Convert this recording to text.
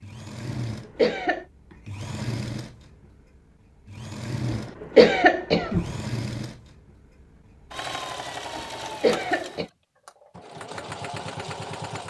(no speech)